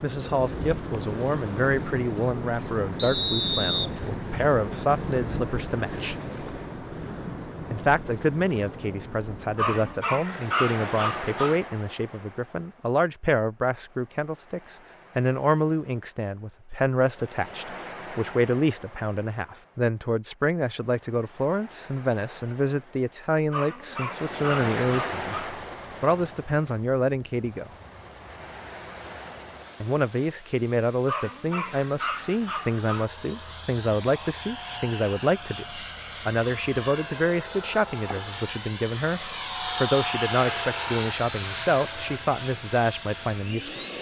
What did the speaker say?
Mrs. Hall's gift was a warm and very pretty woolen wrapper of dark blue flannel, with a pair of soft-knitted slippers to match. In fact, a good many of Katie's presents had to be left at home, including a bronze paperweight in the shape of a griffin, a large pair of brass screw candlesticks, and an ormolu inkstand with a pen rest attached, which weighed at least 1.5 pounds. Then towards spring I should like to go to Florence and Venice and visit the Italian lakes and Switzerland in the early summer. But all this depends on your letting Katie go. In one of these, Katie made out a list of things I must see, things I must do, things I would like to see, things I would like to do. Another she devoted to various good shopping addresses which had been given her, for though she did not expect to do any shopping herself, she thought Mrs. Ashe might find them useful.